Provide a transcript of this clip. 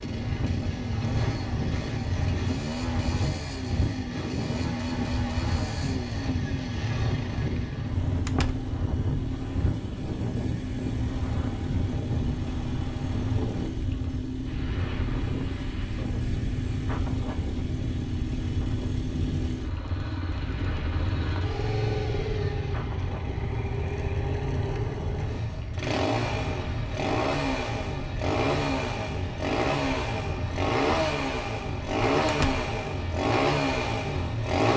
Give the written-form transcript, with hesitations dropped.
(no speech)